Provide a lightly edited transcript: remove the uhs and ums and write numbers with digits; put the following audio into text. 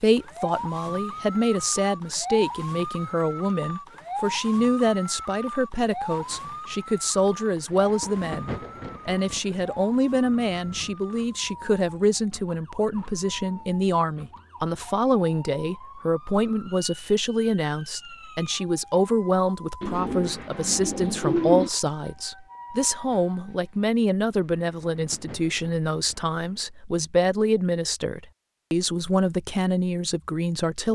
Fate thought Molly had made a sad mistake in making her a woman, for she knew that in spite of her petticoats, she could soldier as well as the men. And if she had only been a man, she believed she could have risen to an important position in the army. On the following day, her appointment was officially announced, and she was overwhelmed with proffers of assistance from all sides. This home, like many another benevolent institution in those times, was badly administered. He was one of the cannoneers of Greene's artillery.